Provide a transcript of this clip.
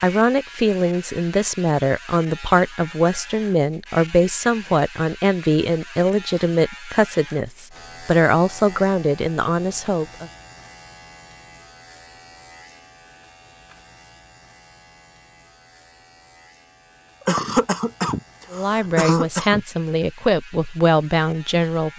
Ironic feelings in this matter on the part of Western men are based somewhat on envy and illegitimate cussedness, but are also grounded in the honest hope of The library was handsomely equipped with well-bound general